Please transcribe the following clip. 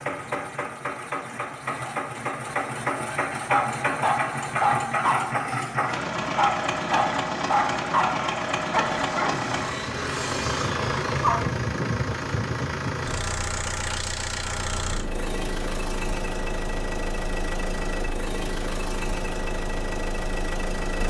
(no speech)